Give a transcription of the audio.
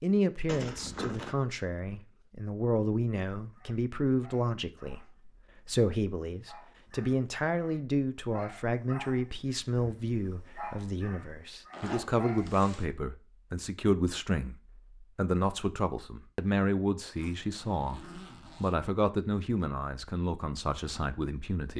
Any appearance to the contrary in the world we know can be proved logically, so he believes, to be entirely due to our fragmentary piecemeal view of the universe. It was covered with brown paper and secured with string, and the knots were troublesome. That Mary would see, she saw, but I forgot that no human eyes can look on such a sight with impunity.